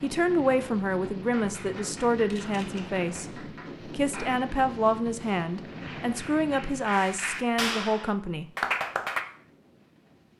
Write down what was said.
He turned away from her with a grimace that distorted his handsome face, kissed Anna Pavlovna's hand, and screwing up his eyes, scanned the whole company.